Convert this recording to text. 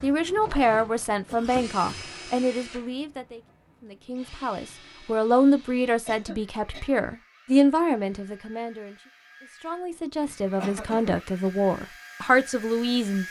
The original pair were sent from Bangkok, and it is believed that they came from the king's palace, where alone the breed are said to be kept pure. The environment of the commander-in-chief is strongly suggestive of his conduct of the war. Hearts of Louise and